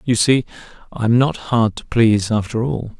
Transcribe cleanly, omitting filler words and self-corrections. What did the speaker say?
You see, I'm not hard to please after all.